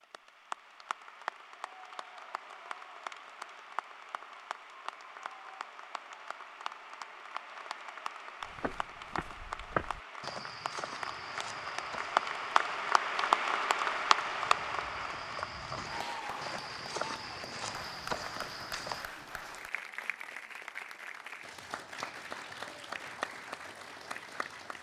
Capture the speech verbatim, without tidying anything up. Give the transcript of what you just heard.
(no speech)